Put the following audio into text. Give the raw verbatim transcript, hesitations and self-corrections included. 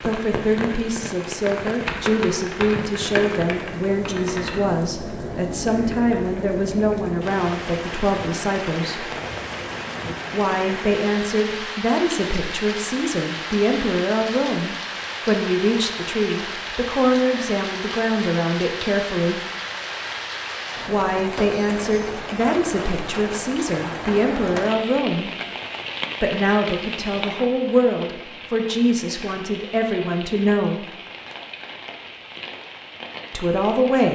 So for thirty pieces of silver Judas agreed to show them where Jesus was, at some time when there was no one around but the twelve disciples. "Why," they answered, "that is a picture of Caesar, the emperor of Rome." When we reached the tree, the coroner examined the ground around it carefully. "Why," they answered, "that is a picture of Caesar, the emperor of Rome." But now they could tell the whole world, for Jesus wanted everyone to know. "To it all the way!"